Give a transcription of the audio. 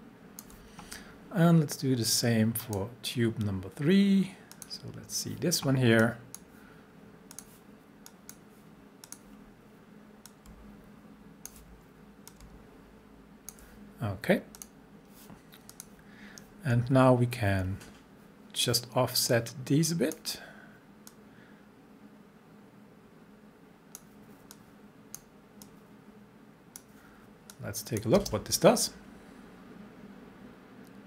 And let's do the same for tube number 3. So let's see this one here. Okay. And now we can just offset these a bit. Let's take a look what this does.